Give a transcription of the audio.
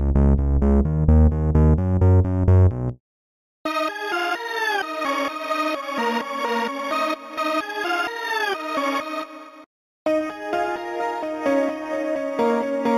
(no speech)